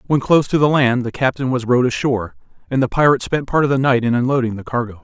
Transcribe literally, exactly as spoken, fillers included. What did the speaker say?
When close to the land, the captain was rowed ashore, and the pirate spent part of the night in unloading the cargo.